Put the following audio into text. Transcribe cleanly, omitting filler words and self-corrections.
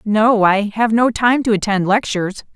No, I have no time to attend lectures.